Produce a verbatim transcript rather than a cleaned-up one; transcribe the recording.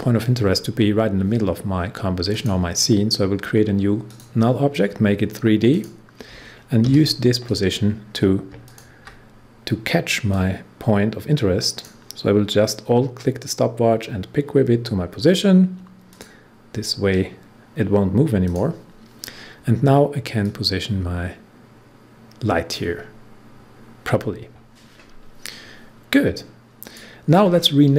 point of interest to be right in the middle of my composition or my scene. So I will create a new null object, make it three D, and use this position to, to catch my point of interest. So I will just alt click the stopwatch and pick whip it to my position. This way it won't move anymore. And now I can position my light here properly. Good. Now let's rename